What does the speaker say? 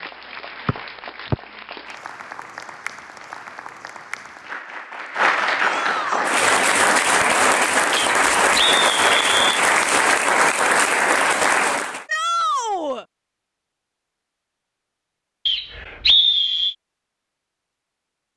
(no speech)